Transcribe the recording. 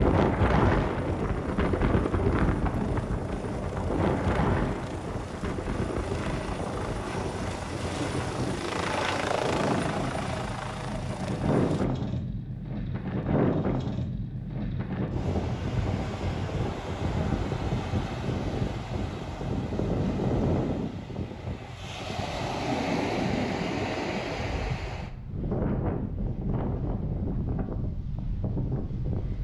(no speech)